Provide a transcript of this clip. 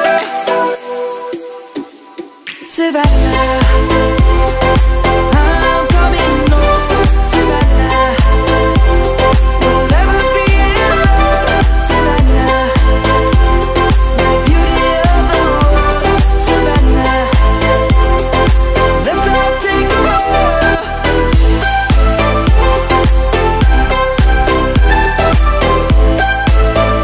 Savannah, I'm coming home. Savannah, we'll never be alone. Savannah, the beauty of the world. Savannah, let's all take a roll.